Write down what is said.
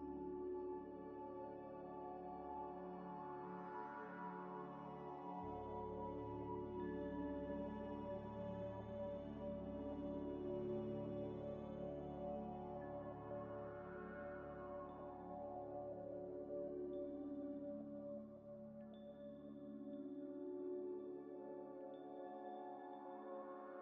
(no speech)